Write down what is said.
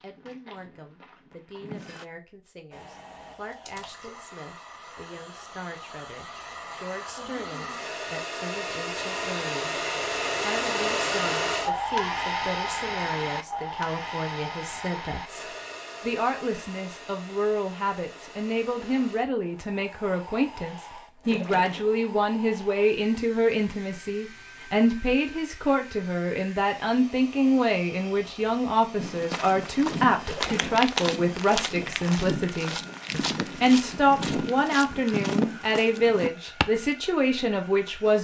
Edwin Markham, the Dean of American Singers, Clark Ashton Smith, the young star-treader, George Sterling, that son of ancient learning. Harder these songs, the seeds of better scenarios than California has sent us. The artlessness of rural habits enabled him readily to make her acquaintance. He gradually won his way into her intimacy, and paid his court to her in that unthinking way in which young officers are too apt to trifle with rustic simplicity, and stopped one afternoon at a village, the situation of which was